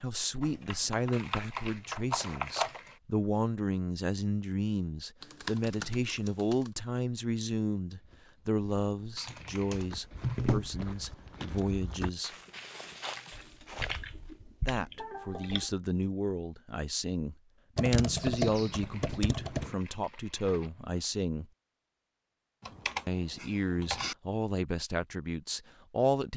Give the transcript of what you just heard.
How sweet the silent backward tracings, the wanderings as in dreams, the meditation of old times resumed, their loves, joys, persons, voyages. That, for the use of the new world, I sing. Man's physiology complete, from top to toe, I sing. Eyes, ears, all thy best attributes, all that